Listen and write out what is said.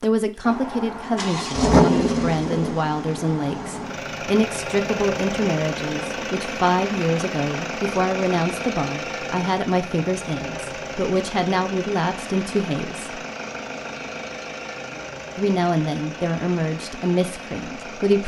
There was a complicated cousinship among the Brandons, Wilders, and Lakes, inextricable intermarriages, which 5 years ago, before I renounced the bar, I had at my fingers' ends, but which had now relapsed into haze. Every now and then there emerged a miscreant with a